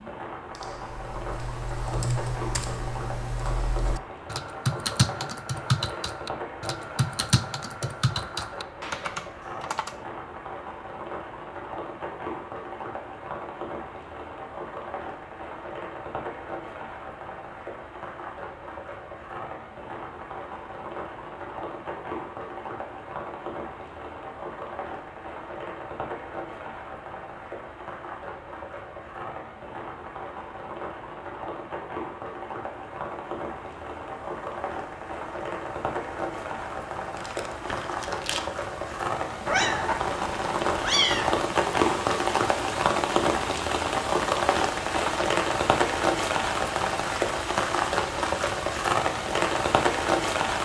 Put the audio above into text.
(no speech)